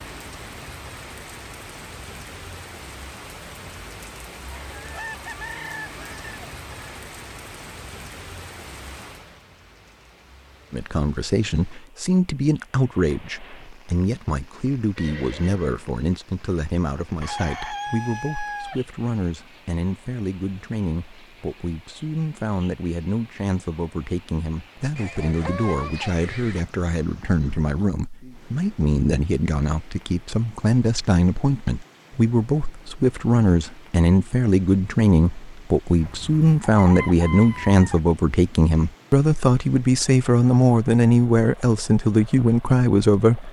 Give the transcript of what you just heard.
Conversation seemed to be an outrage, and yet my clear duty was never for an instant to let him out of my sight. We were both swift runners and in fairly good training, but we soon found that we had no chance of overtaking him. That opening of the door, which I had heard after I had returned to my room, might mean that he had gone out to keep some clandestine appointment. We were both swift runners and in fairly good training, but we soon found that we had no chance of overtaking him. Brother thought he would be safer on the moor than anywhere else until the hue and cry was over.